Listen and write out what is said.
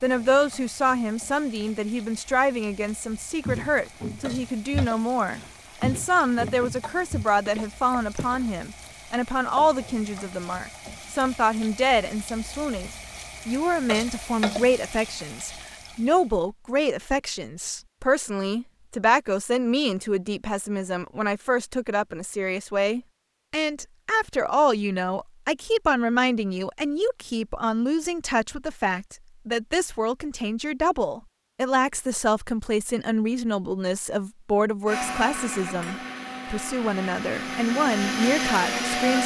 Then of those who saw him, some deemed that he had been striving against some secret hurt, till he could do no more. And some that there was a curse abroad that had fallen upon him, and upon all the kindreds of the mark. Some thought him dead, and some swooning. You are a man to form great affections. Noble, great affections. Personally, tobacco sent me into a deep pessimism when I first took it up in a serious way. And after all, you know, I keep on reminding you, and you keep on losing touch with the fact that this world contains your double. It lacks the self-complacent unreasonableness of Board of Works classicism. Pursue one another, and one, Meerkat, screams